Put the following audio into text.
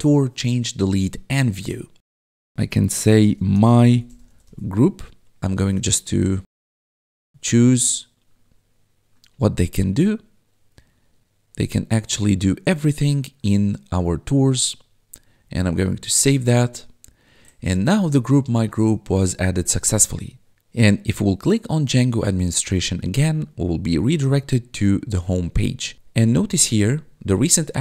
store, change, delete, and view. I can say my group. I'm going just to choose what they can do. They can actually do everything in our tours, and I'm going to save that. And now the group, my group, was added successfully. And if we'll click on Django administration again, we will be redirected to the home page. And notice here, the recent